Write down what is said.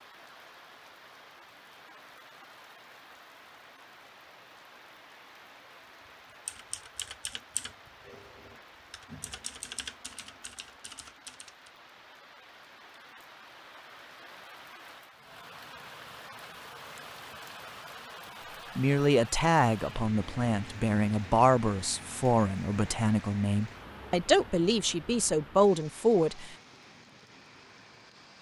Merely a tag upon the plant bearing a barbarous, foreign, or botanical name. I don't believe she'd be so bold and forward.